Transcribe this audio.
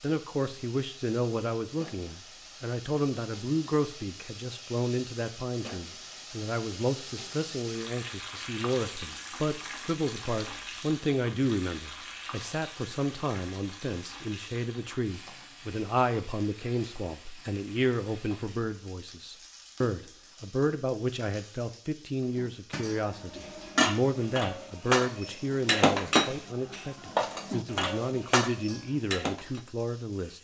Then of course he wished to know what I was looking at, and I told him that a blue grosbeak had just flown into that pine tree, and that I was most distressingly anxious to see more of him. But, quibbles apart, one thing I do remember. I sat for some time on the fence in the shade of a tree, with an eye upon the cane swamp, and an ear open for bird voices. A bird about which I had felt 15 years of curiosity, and more than that, a bird which here and now was quite unexpected, since it was not included in either of the 2 Florida lists.